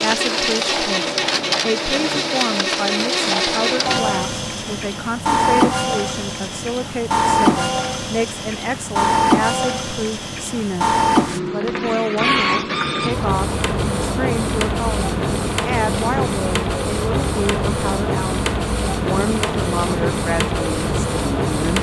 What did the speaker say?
acid-proof paint. A paint is formed by mixing powdered glass with a concentrated solution of silicate soda. Makes an excellent acid-proof cement. Let it boil 1 minute, take off, strain to a colander. Add, while boiling, a little glue or powdered alum. Warm the thermometer gradually.